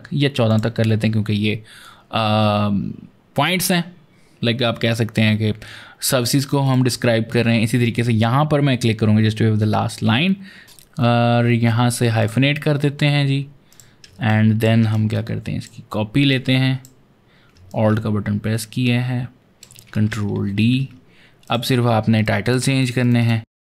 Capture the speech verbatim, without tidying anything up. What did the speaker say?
या चौदह तक कर लेते हैं क्योंकि ये पॉइंट्स हैं, लाइक आप कह सकते हैं कि सर्विसेज को हम डिस्क्राइब कर रहे हैं। इसी तरीके से यहाँ पर मैं क्लिक करूँगा just to the last line और यहाँ से हाइफनेट कर देते हैं जी, एंड देन हम क्या करते हैं इसकी कॉपी लेते हैं, ऑल्ट का बटन प्रेस किया है, कंट्रोल डी। अब सिर्फ आपने टाइटल चेंज करने हैं,